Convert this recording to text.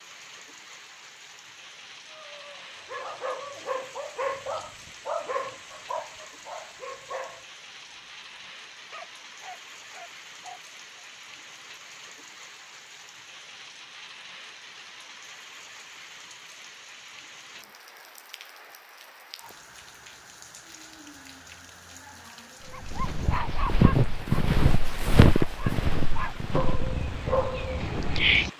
(no speech)